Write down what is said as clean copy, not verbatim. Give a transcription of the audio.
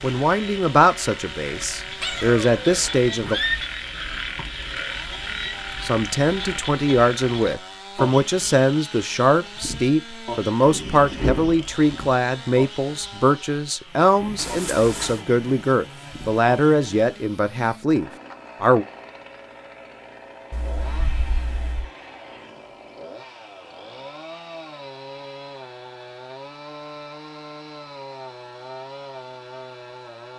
When winding about such a base, there is at this stage of the some 10 to 20 yards in width, from which ascends the sharp, steep, for the most part heavily tree-clad maples, birches, elms, and oaks of goodly girth, the latter as yet in but half leaf.